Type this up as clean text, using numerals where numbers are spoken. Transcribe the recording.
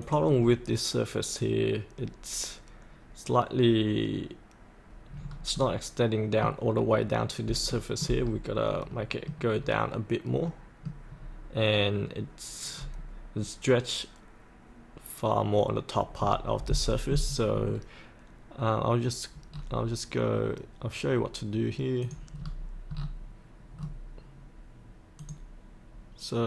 The problem with this surface here, it's not extending down all the way down to this surface here. We gotta make it go down a bit more, and it's stretched far more on the top part of the surface. So I'll show you what to do here. So